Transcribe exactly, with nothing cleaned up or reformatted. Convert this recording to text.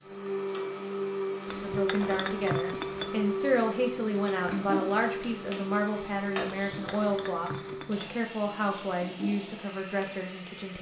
The broken darn together, and Cyril hastily went out and bought a large piece of the marble-patterned American oilcloth which careful housewives use to cover dressers and kitchen